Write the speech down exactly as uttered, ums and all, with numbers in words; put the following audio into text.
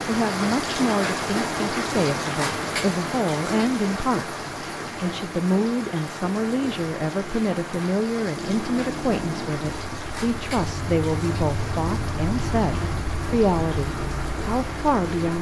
We have much more distinct things to say of the book as a whole and in part, and should the mood and summer leisure ever permit a familiar and intimate acquaintance with it, we trust they will be both thought and said. Reality, how far beyond